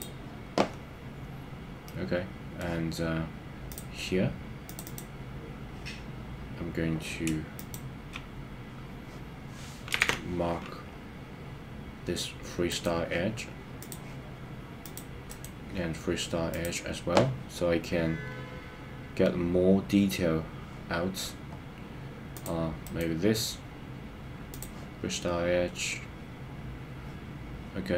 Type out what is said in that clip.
Okay, and here I'm going to mark this freestyle edge and freestyle edge as well, so I can get more detail out. Maybe this freestyle edge. Okay,